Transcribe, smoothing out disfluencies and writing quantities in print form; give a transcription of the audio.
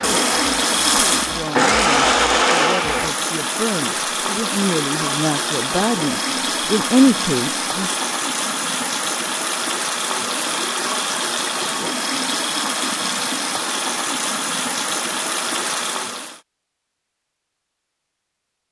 It isn't really his natural badness. In any case,